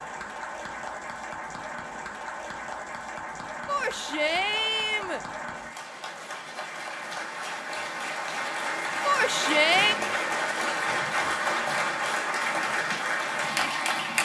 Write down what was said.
For shame! For shame!